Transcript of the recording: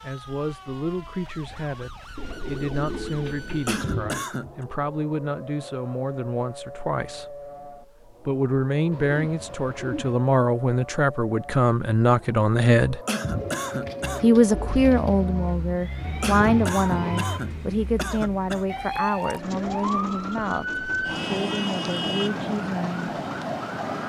As was the little creature's habit, it did not soon repeat its cry, and probably would not do so more than once or twice, but would remain bearing its torture till the morrow, when the trapper would come and knock it on the head. He was a queer old Mulgar, blind of one eye, but he could stand wide awake for hours, mumbling in his mouth, holding like a blue cheese man.